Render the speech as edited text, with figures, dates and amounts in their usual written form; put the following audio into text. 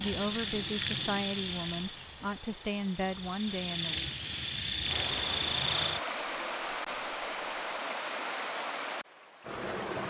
The overbusy society woman ought to stay in bed one day in the week.